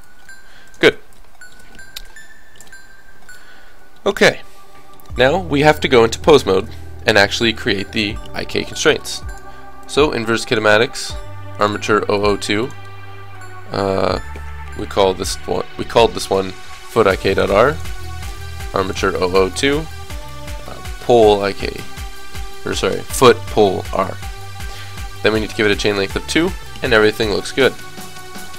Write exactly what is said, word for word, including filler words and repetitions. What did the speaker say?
Good. Okay. Now we have to go into pose mode and actually create the I K constraints. So inverse kinematics, armature zero zero two. Uh, we call this one. We called this one foot I K dot R. Armature zero zero two. Uh, pole I K. Or sorry, foot pole R. Then we need to give it a chain length of two, and everything looks good.